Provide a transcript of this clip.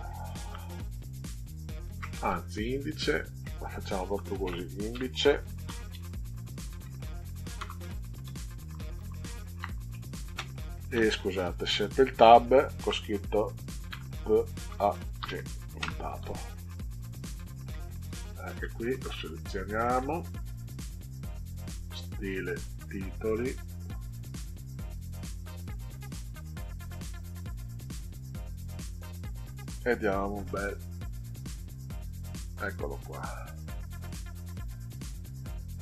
anzi indice, ma facciamo proprio così, indice e scusate, sempre il tab con scritto PAG puntato. Anche qui lo selezioniamo, stile titoli, e diamo un bel, eccolo qua.